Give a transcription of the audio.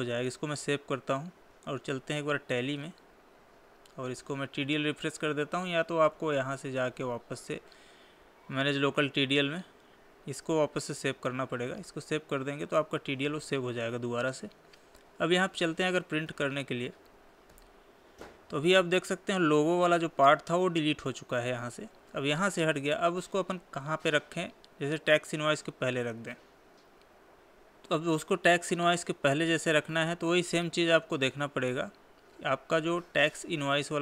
हो जाएगा। इसको मैं सेव करता हूँ और चलते हैं एक बार टैली में और इसको मैं TDL रिफ्रेश कर देता हूँ, या तो आपको यहाँ से जाके वापस से मैनेज लोकल TDL में इसको वापस से सेव करना पड़ेगा। इसको सेव कर देंगे तो आपका TDL वो सेव हो जाएगा दोबारा से। अब यहाँ चलते हैं अगर प्रिंट करने के लिए, तो अभी आप देख सकते हैं लोगो वाला जो पार्ट था वो डिलीट हो चुका है यहाँ से। अब यहाँ से हट गया। अब उसको अपन कहाँ पे रखें, जैसे टैक्स इनवॉइस के पहले रख दें। तो अब उसको टैक्स इनवॉइस के पहले जैसे रखना है तो वही सेम चीज़ आपको देखना पड़ेगा। आपका जो टैक्स इनवॉइस वाला